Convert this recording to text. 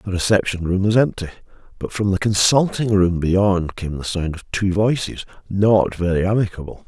The reception room was empty, but from the consulting room beyond came the sound of two voices, not very amicable.